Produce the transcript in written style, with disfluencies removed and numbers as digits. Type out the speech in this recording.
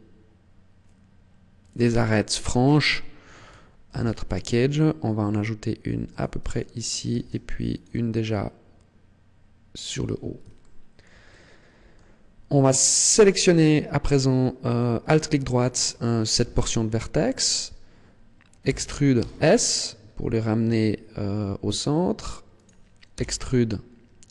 des arêtes franches à notre package. On va en ajouter une à peu près ici et puis une déjà sur le haut. On va sélectionner à présent Alt-clic droite cette portion de vertex, Extrude S pour les ramener au centre, Extrude